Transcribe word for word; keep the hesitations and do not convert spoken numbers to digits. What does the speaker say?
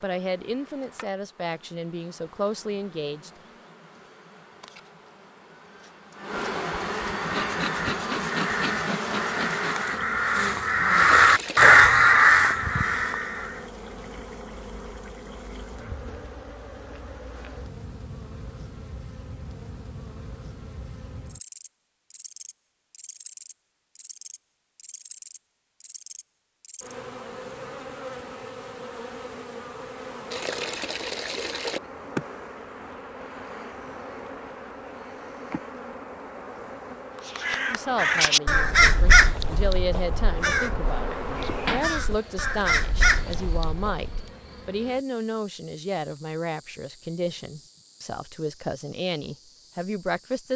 but I had infinite satisfaction in being so closely engaged. He saw it hardly uselessly, until he had had time to think about it. Traddles looked astonished, as he well might, but he had no notion as yet of my rapturous condition. Himself to his cousin Annie. "Have you breakfasted?"